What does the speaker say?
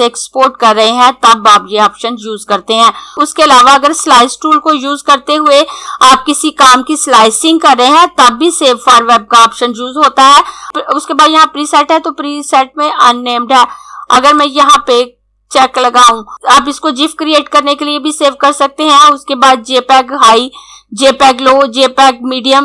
Export कर रहे हैं तब आप ये ऑप्शन यूज करते हैं। उसके अलावा अगर स्लाइस टूल को यूज करते हुए आप किसी काम की स्लाइसिंग कर रहे हैं तब भी सेव फॉर वेब का ऑप्शन यूज होता है। उसके बाद यहाँ प्रीसेट है तो प्रीसेट में अननेम्ड है। अगर मैं यहाँ पे चेक लगाऊं, आप इसको जिफ क्रिएट करने के लिए भी सेव कर सकते हैं। उसके बाद जेपैग हाई, जेपैग लो, जेपैग मीडियम